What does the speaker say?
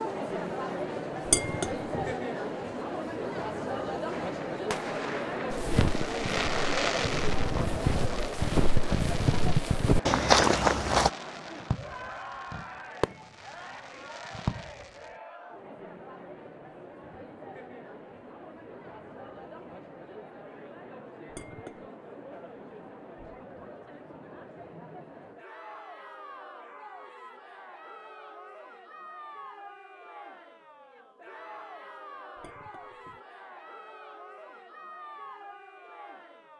(no speech)